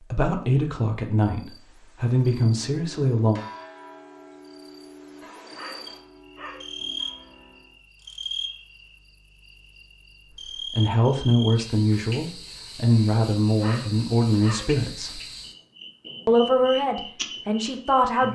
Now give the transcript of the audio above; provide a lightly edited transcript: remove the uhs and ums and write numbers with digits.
About 8 o'clock at night, having become seriously alone, and health no worse than usual, and rather more than ordinary spirits. All over her head, and she thought how